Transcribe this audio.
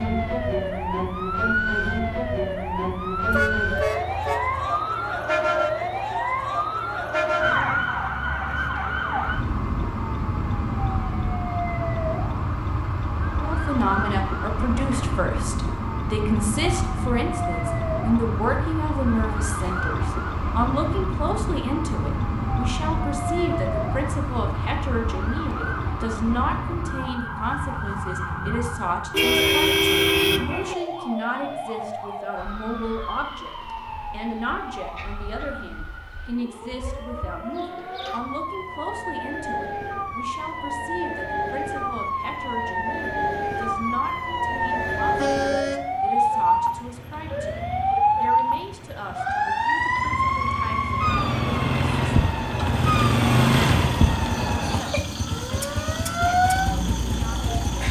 Phenomena are produced first. They consist, for instance, in the working of the nervous centers. On looking closely into it, we shall perceive that the principle of heterogeneity does not contain the consequences it is sought to describe. Motion cannot exist without a mobile object, and an object, on the other hand, can exist without movement. On looking closely into it, we shall perceive that the principle of heterogeneity does not contain the consequences it is sought to ascribe to it. There remains to us to review the principal types of